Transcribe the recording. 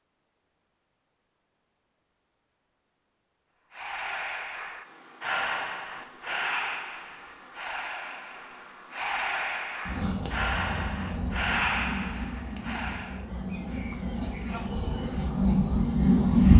(no speech)